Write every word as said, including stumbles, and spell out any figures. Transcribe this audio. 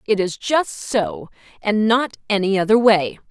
It is just so, and not any other way.